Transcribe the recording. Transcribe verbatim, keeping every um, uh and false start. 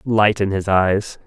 light in his eyes.